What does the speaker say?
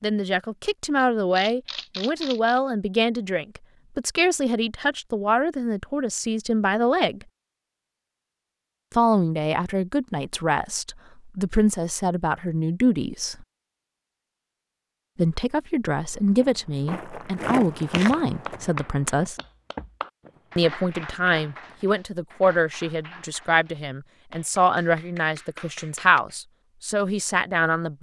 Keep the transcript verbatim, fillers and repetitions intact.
Then the jackal kicked him out of the way, and went to the well and began to drink. But scarcely had he touched the water than the tortoise seized him by the leg. The following day, after a good night's rest, the princess set about her new duties. "Then take off your dress and give it to me, and I will give you mine," said the princess. In the appointed time, he went to the quarter she had described to him, and saw and recognized the Christian's house. So he sat down on the